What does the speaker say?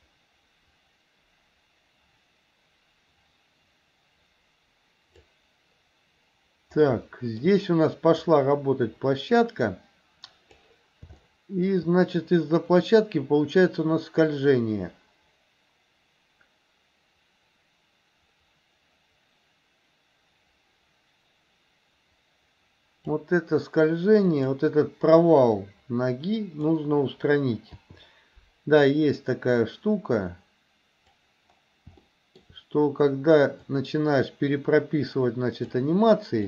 Так, здесь у нас пошла работать площадка. И, значит, из-за площадки получается у нас скольжение. Вот это скольжение, вот этот провал ноги нужно устранить. Да, есть такая штука, что когда начинаешь перепрописывать, значит, анимации,